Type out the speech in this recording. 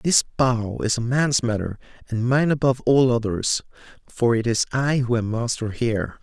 This vow is a man's matter, and mine above all others, for it is I who am master here.